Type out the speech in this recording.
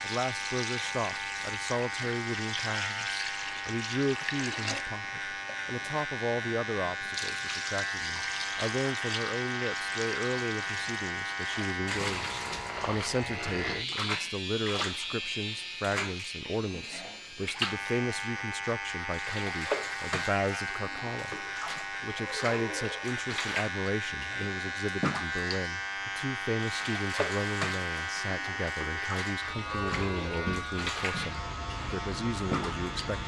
At last Blizzard stopped at a solitary wooden townhouse, and he drew a key from his pocket. On the top of all the other obstacles which attracted me, I learned from her own lips very early in the proceedings that she was engaged. On the center table, amidst a litter of inscriptions, fragments, and ornaments, there stood the famous reconstruction by Kennedy of the Baths of Karkala, which excited such interest and admiration when it was exhibited in Berlin. The two famous students of Roman Renown sat together in Kennedy's comfortable room overlooking the Corso. Their position was you expected